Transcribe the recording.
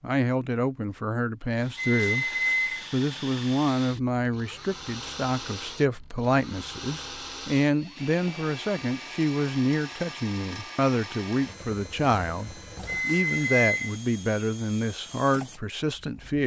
I held it open for her to pass through, for this was one of my restricted stock of stiff politenesses, and then for a second she was near touching me. Mother to weep for the child, even that would be better than this hard persistent fear.